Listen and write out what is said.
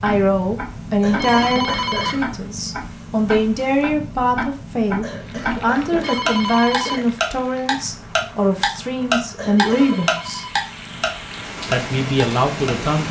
I row an entire treatise on the interior path of faith under the comparison of torrents or of streams and rivers. That we be allowed to return